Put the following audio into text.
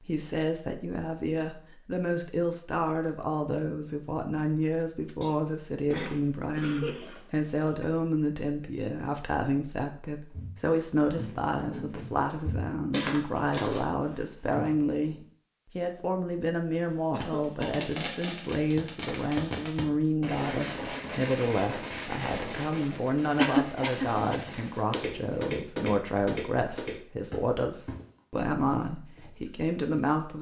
He says that you have here the most ill starred of all those who fought 9 years before the city of King Priam, and sailed home in the 10th year after having sacked it." So he smote his thighs with the flat of his hands and cried aloud despairingly. He had formerly been a mere mortal, but had been since raised to the rank of a marine goddess. "Nevertheless, I had to come, for none of us other gods can cross Jove, nor transgress his orders." Tiamat, he came to the mouth of